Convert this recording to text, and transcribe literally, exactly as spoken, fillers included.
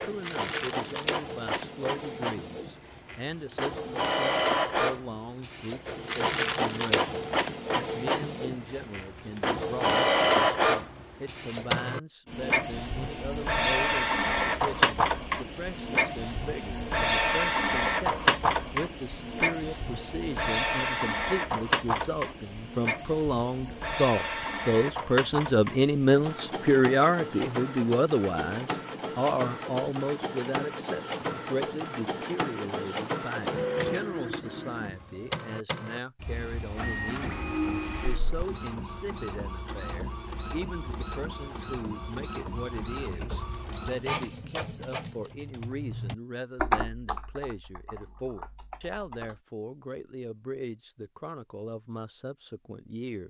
True enough, it is only by slow degrees and a systematic, prolonged group-specific generation that men in general can be brought to this point. It combines better than any other mode of competition the freshness and vigor of the first conception with the superior precision and completeness resulting from prolonged thought. Those persons of any mental superiority who do otherwise are, almost without exception, greatly deteriorated by it. General society, as now carried on in England, is so insipid an affair, even to the persons who make it what it is, that it is kept up for any reason rather than the pleasure it affords. I shall therefore greatly abridge the chronicle of my subsequent years.